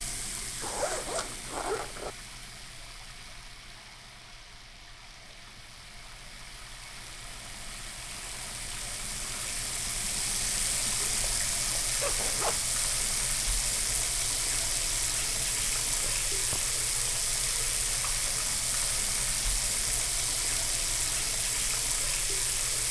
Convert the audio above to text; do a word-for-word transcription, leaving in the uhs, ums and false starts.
(no speech)